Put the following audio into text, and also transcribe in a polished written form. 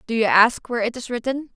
Do you ask where it is written?